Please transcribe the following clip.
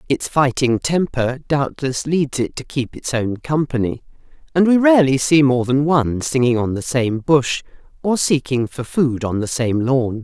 Its fighting temper doubtless leads it to keep its own company, and we rarely see more than one singing on the same bush or seeking for food on the same lawn.